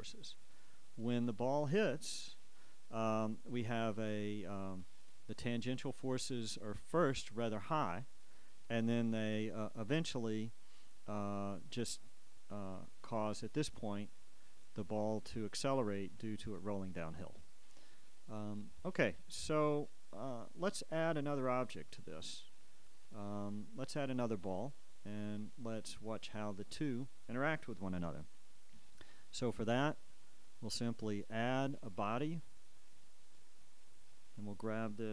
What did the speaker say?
forces. When the ball hits, we have the tangential forces are first rather high, and then they eventually just cause, at this point, the ball to accelerate due to it rolling downhill. Okay, so let's add another object to this. Let's add another ball, and let's watch how the two interact with one another. So for that, we'll simply add a body, and we'll grab this